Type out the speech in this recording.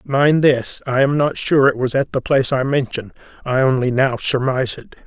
Mind this, I am not sure it was at the place I mention. I only now surmise it.